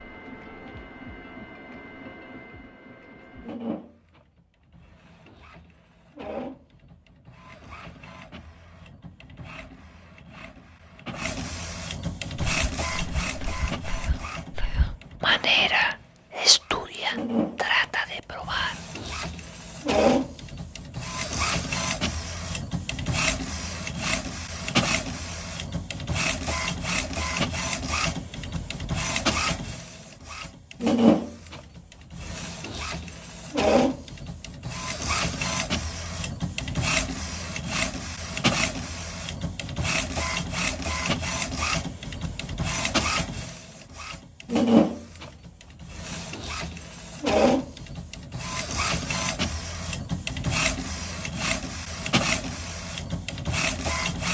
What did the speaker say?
Manera, estudia, trata de probar.